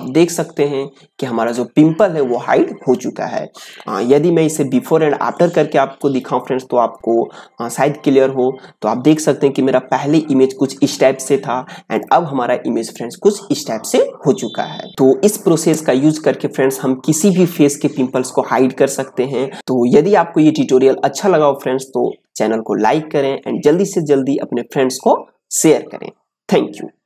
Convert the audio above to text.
देख सकते हैं कि हमारा जो पिंपल है वो हाइड हो चुका है। यदि मैं इसे बिफोर एंड आफ्टर करके आपको दिखाऊं फ्रेंड्स तो आपको शायद क्लियर हो। तो आप देख सकते हैं कि मेरा पहले इमेज कुछ इस टाइप से था एंड अब हमारा इमेज फ्रेंड्स कुछ इस टाइप से हो चुका है। तो इस प्रोसेस का यूज करके फ्रेंड्स हम किसी भी फेस के पिंपल्स को हाइड कर सकते हैं। तो यदि आपको ये ट्यूटोरियल अच्छा लगा हो फ्रेंड्स तो चैनल को लाइक करें एंड जल्दी से जल्दी अपने फ्रेंड्स को शेयर करें। Thank you.